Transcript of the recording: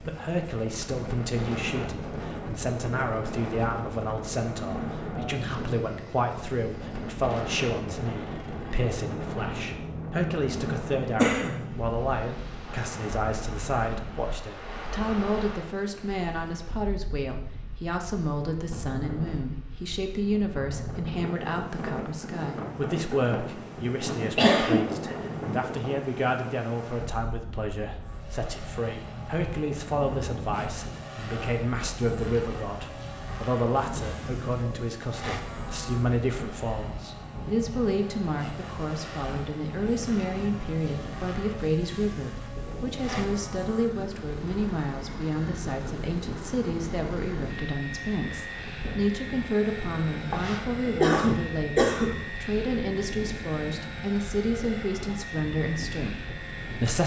But Hercules still continued shooting, and sent an arrow through the arm of an old centaur, which unhappily went quite through and fell on Chiron's knee, piercing the flesh. Hercules took a third arrow, while the lion, casting his eyes to the side, watched him. Time molded the first man on his potter's wheel. He also molded the sun and moon. He shaped the universe and hammered out the copper sky. With this work Eurystheus was pleased, and after he had regarded the animal for a time with pleasure, set it free. Hercules followed this advice and became master of the river god, although the latter, according to his custom, assumed many different forms. It is believed to mark the course followed in the early Sumerian period by the Euphrates River, which has moved steadily westward many miles beyond the sites of ancient cities that were erected on its banks. Nature conferred upon them bountiful rewards for their labor. Trade and industries flourished, and the cities increased in splendor and strength.